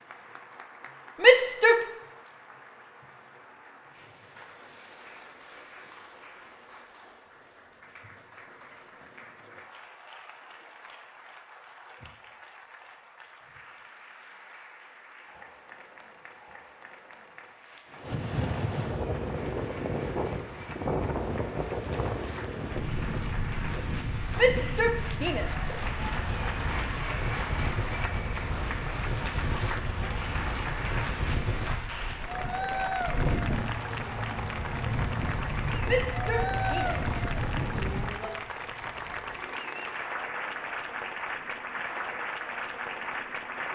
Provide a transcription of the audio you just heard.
Mr. Penis. Mr. Penis.